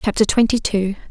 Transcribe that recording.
Chapter 22.